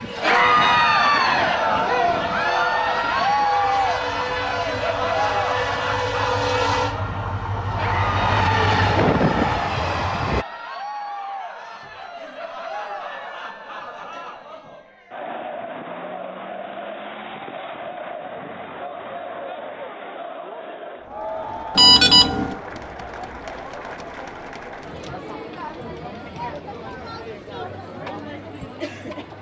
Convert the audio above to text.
(no speech)